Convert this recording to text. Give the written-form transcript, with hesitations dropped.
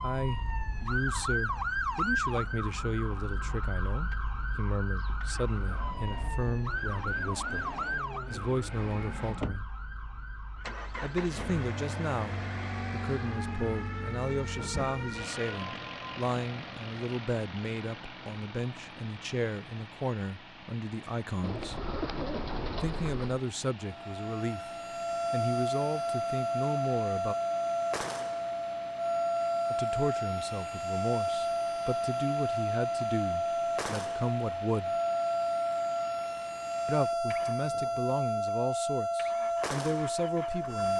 Hi, you, sir. Wouldn't you like me to show you a little trick I know? He murmured, suddenly, in a firm, rapid whisper, his voice no longer faltering. I bit his finger just now. The curtain was pulled, and Alyosha saw his assailant, lying on a little bed made up on the bench and the chair in the corner under the icons. Thinking of another subject was a relief, and he resolved to think no more about to torture himself with remorse, but to do what he had to do, let come what would. Up with domestic belongings of all sorts, and there were several people in